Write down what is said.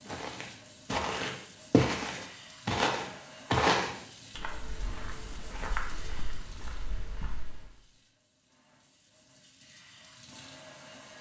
(no speech)